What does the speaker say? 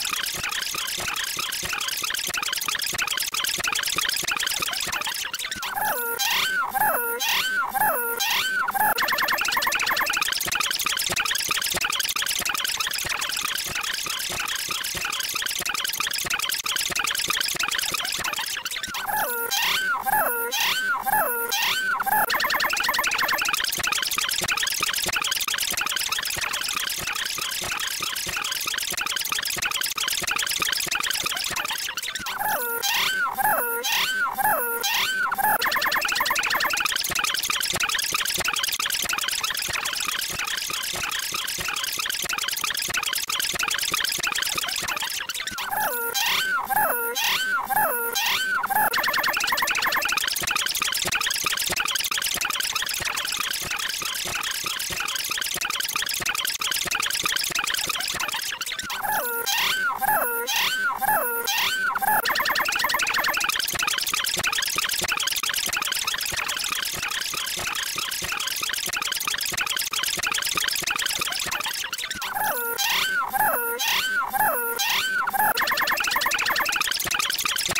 (no speech)